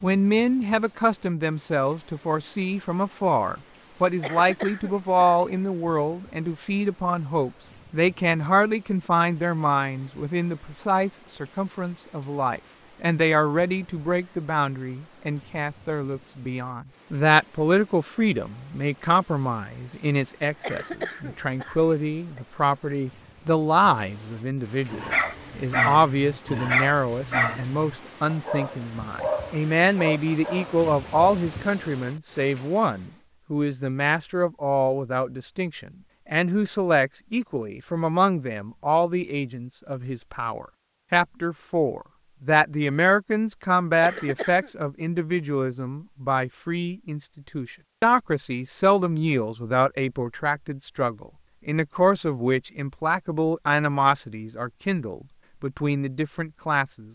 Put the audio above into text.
When men have accustomed themselves to foresee from afar what is likely to befall in the world and to feed upon hopes, they can hardly confine their minds within the precise circumference of life, and they are ready to break the boundary and cast their looks beyond. That political freedom may compromise in its excesses the tranquility, the property, the lives of individuals is obvious to the narrowest and most unthinking mind. A man may be the equal of all his countrymen save one, who is the master of all without distinction, and who selects equally from among them all the agents of his power. Chapter 4. That the Americans combat the effects of individualism by free institution. Democracy seldom yields without a protracted struggle, in the course of which implacable animosities are kindled between the different classes